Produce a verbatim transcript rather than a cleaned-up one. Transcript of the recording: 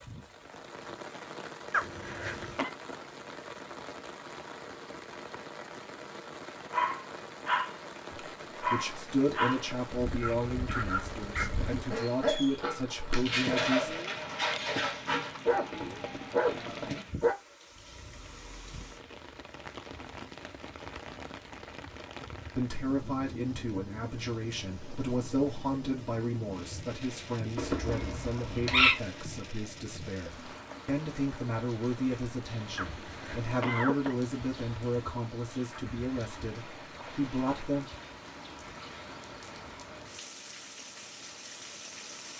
which stood in a chapel belonging to Nestor's, and to draw to it such pilgrimages been terrified into an abjuration, but was so haunted by remorse that his friends dreaded some fatal effects of his despair, and to think the matter worthy of his attention, and having ordered Elizabeth and her accomplices to be arrested, he brought them